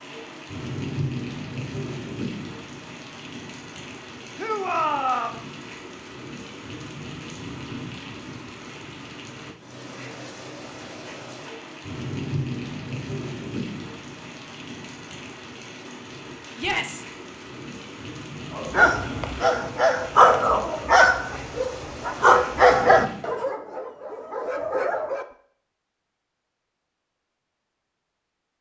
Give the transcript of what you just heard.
Hoo-ah! Yes!